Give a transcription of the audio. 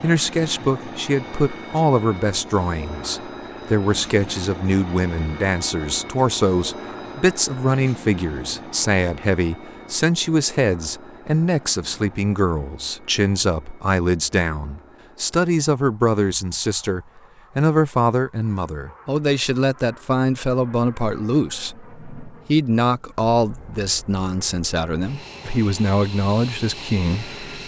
In her sketchbook, she had put all of her best drawings. There were sketches of nude women, dancers, torsos, bits of running figures, sad, heavy, sensuous heads, and necks of sleeping girls, chins up, eyelids down. Studies of her brothers and sister, and of her father and mother. Oh, they should let that fine fellow Bonaparte loose. He'd knock all this nonsense out of them. He was now acknowledged as king,